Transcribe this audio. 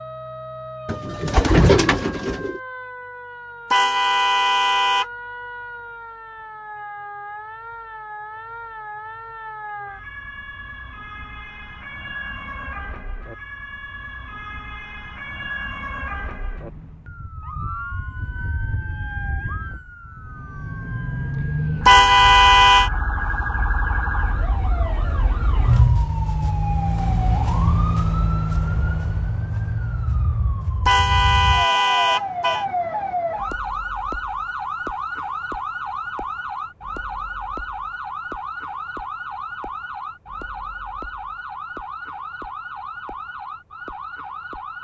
(no speech)